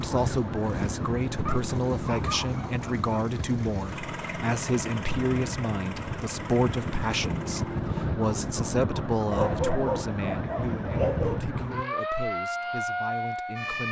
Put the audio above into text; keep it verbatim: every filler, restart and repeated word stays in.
also bore as great personal affection and regard to more, as his imperious mind, the sport of passions, was susceptible of towards a man who in any particular opposed his violent inclination.